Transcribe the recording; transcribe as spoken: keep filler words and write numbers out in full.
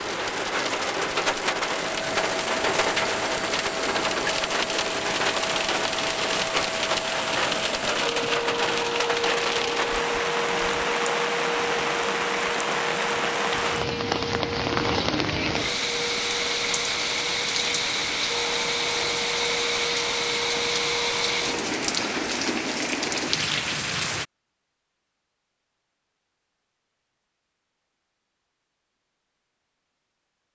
(no speech)